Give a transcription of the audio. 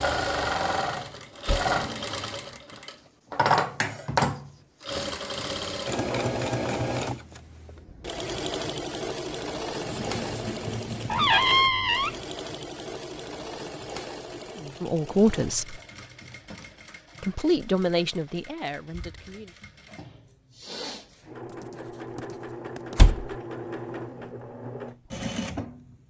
From all quarters. Complete domination of the air rendered community.